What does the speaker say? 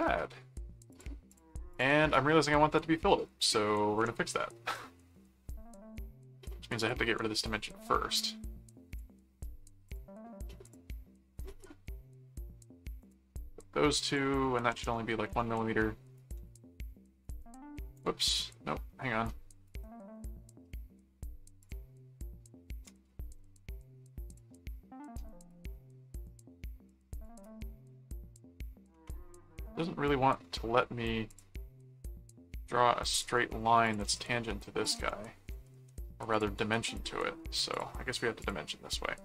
bad. And I'm realizing I want that to be filled, so we're gonna fix that. Which means I have to get rid of this dimension first. Those two, and that should only be like 1 millimeter. Whoops, nope, hang on. Doesn't really want to let me draw a straight line that's tangent to this guy, or rather dimension to it, so I guess we have to dimension this way.